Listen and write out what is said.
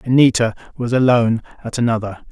Anita was alone at another.